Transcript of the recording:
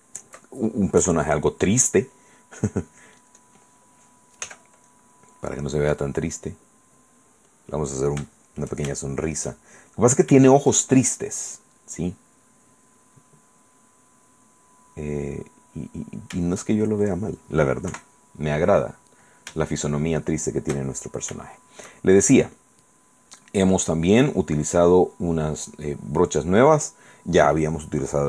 un personaje algo triste, para que no se vea tan triste. Vamos a hacer una pequeña sonrisa. Lo que pasa es que tiene ojos tristes, ¿sí? Y no es que yo lo vea mal, la verdad. Me agrada la fisonomía triste que tiene nuestro personaje. Le decía, hemos también utilizado unas brochas nuevas. Ya habíamos utilizado